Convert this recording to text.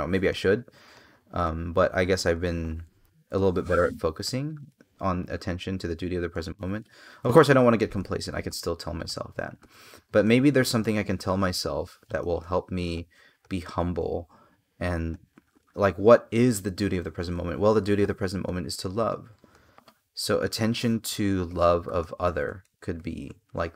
maybe I should, but I guess I've been a little bit better at focusing on attention to the duty of the present moment. Of course, I don't want to get complacent. I can still tell myself that. But maybe there's something I can tell myself that will help me be humble. And like, what is the duty of the present moment? Well, the duty of the present moment is to love. So attention to love of other could be like